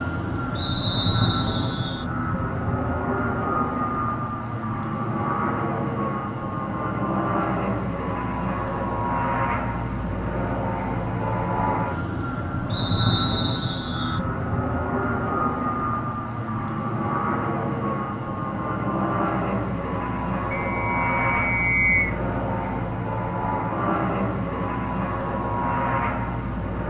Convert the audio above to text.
(no speech)